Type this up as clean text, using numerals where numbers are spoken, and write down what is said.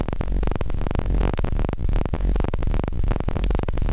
(no speech)